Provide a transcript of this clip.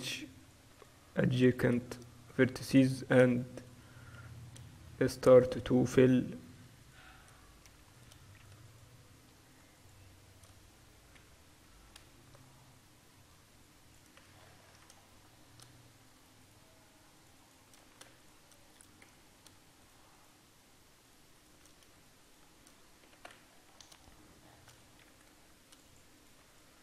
each adjacent vertices and start to fill